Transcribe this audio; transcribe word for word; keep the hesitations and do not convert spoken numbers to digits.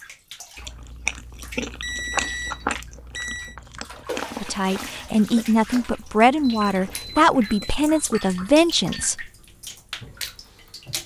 Tight and eat nothing but bread and water, that would be penance with a vengeance.